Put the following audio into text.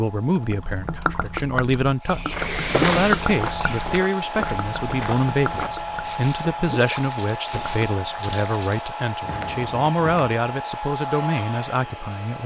will remove the apparent contradiction or leave it untouched. In the latter case, the theory respecting this would be bonum vacuus, into the possession of which the fatalist would have a right to enter and chase all morality out of its supposed domain as occupying it